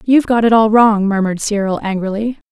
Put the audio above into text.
"You've got it all wrong," murmured Cyril angrily.